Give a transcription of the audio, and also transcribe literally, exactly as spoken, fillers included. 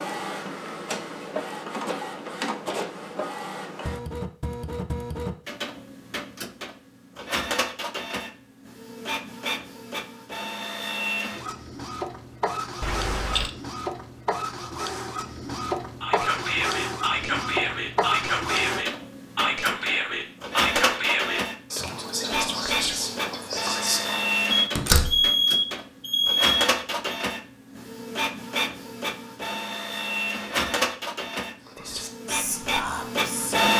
(no speech)